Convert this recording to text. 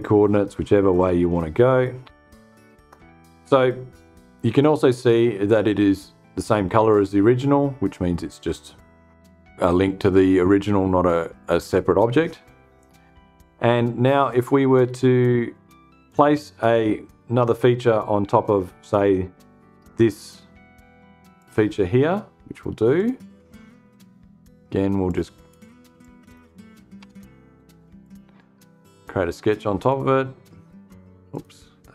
coordinates, whichever way you want to go. So you can also see that it is the same color as the original, which means it's just a link to the original, not a separate object. And now if we were to place another feature on top of, say, this feature here, which we'll do, again, we'll just create a sketch on top of it. Oops,